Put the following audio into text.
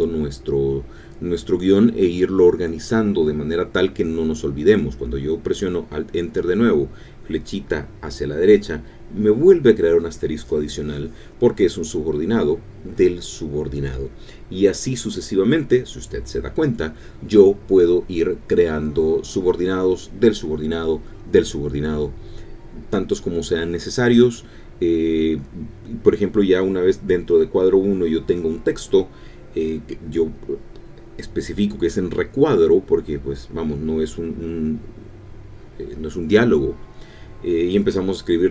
nuestro guión e irlo organizando de manera tal que no nos olvidemos. Cuando yo presiono Alt Enter de nuevo, flechita hacia la derecha, me vuelve a crear un asterisco adicional porque es un subordinado del subordinado. Y así sucesivamente, si usted se da cuenta, yo puedo ir creando subordinados del subordinado del subordinado, tantos como sean necesarios. Por ejemplo, ya una vez dentro de cuadro 1 yo tengo un texto, yo especifico que es en recuadro porque pues vamos, no es un diálogo, y empezamos a escribir